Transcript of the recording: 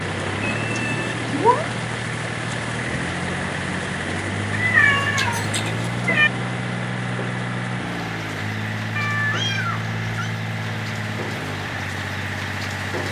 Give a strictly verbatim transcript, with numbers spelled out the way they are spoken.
(no speech)